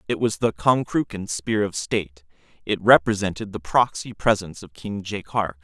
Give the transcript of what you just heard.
It was the Kongkruken Spear of State. It represented the proxy presence of King Jaekark.